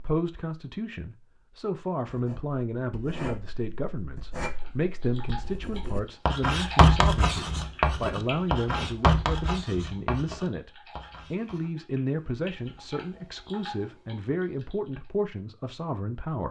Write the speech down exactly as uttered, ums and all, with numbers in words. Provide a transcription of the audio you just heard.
post-Constitution, so far from implying an abolition of the state governments, makes them constituent parts of the nation's sovereignty by allowing them a direct representation in the Senate, and leaves in their possession certain exclusive and very important portions of sovereign power.